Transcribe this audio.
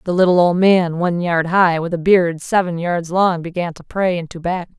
The little old man, 1 yard high, with a beard 7 yards long, began to pray and to beg.